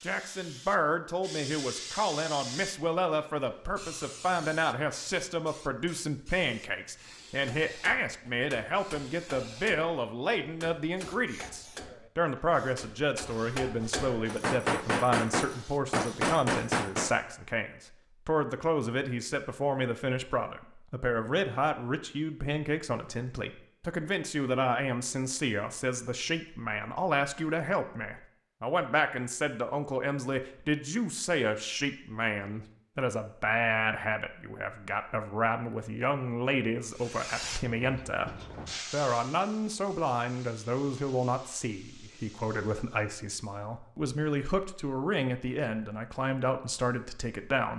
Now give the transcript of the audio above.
Jackson Bird told me he was calling on Miss Willella for the purpose of finding out her system of producing pancakes, and he asked me to help him get the bill of lading of the ingredients. During the progress of Judd's story, he had been slowly but definitely combining certain portions of the contents of his sacks and cans. Toward the close of it, he set before me the finished product, a pair of red-hot, rich-hued pancakes on a tin plate. To convince you that I am sincere, says the sheep man, I'll ask you to help me. I went back and said to Uncle Emsley, "Did you say a sheep man? That is a bad habit you have got of riding with young ladies over at Pimienta. There are none so blind as those who will not see," he quoted with an icy smile. It was merely hooked to a ring at the end, and I climbed out and started to take it down.